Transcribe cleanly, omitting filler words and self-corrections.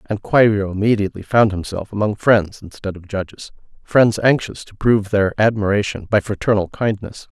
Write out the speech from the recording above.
and Kwairyō immediately found himself among friends instead of judges, friends anxious to prove their admiration by fraternal kindness.